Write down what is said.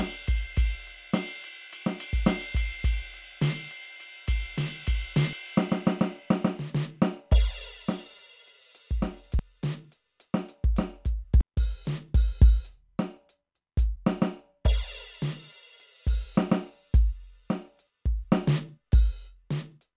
(no speech)